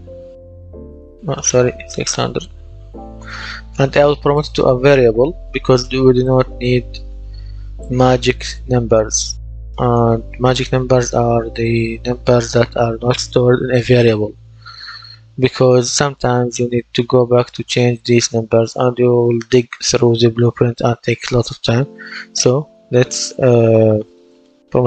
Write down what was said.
600. And I will promote to a variable because we do not need magic numbers, and magic numbers are the numbers that are not stored in a variable, because sometimes you need to go back to change these numbers and you will dig through the blueprint and take a lot of time. So let's promote